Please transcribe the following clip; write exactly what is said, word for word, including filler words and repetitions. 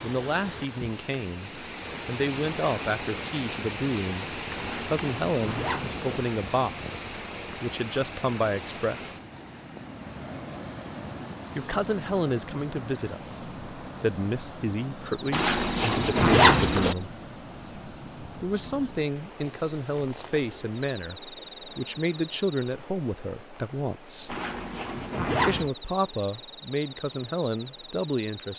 When the last evening came, and they went up after tea to the brougham, Cousin Helen was opening a box which had just come by express. "Your Cousin Helen is coming to visit us," said Miss Izzie curtly, and disappeared into the brougham. There was something in Cousin Helen's face and manner which made the children at home with her at once. The conversation with Papa made Cousin Helen doubly interesting.